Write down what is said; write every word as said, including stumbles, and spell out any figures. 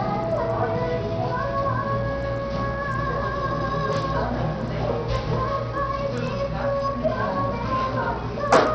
(no speech)